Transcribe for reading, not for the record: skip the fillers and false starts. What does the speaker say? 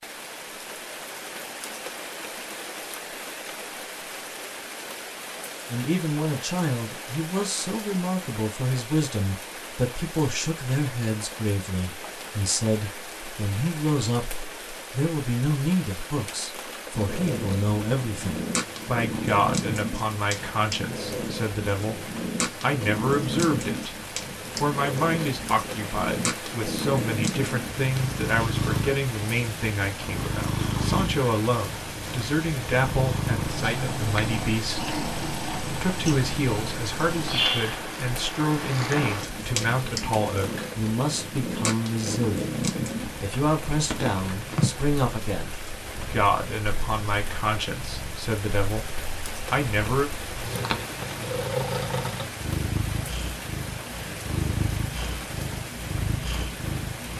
And even when a child, he was so remarkable for his wisdom that people shook their heads gravely and said, "When he grows up, there will be no need of books, for he will know everything." "By God and upon my conscience," said the devil, "I never observed it, for my mind is occupied with so many different things that I was forgetting the main thing I came about. Sancho alone, deserting Dapple at sight of the mighty beast, took to his heels as hard as he could and strove in vain to mount a tall oak." You must become resilient. If you are pressed down, spring up again. "God and upon my conscience," said the devil, "I never..."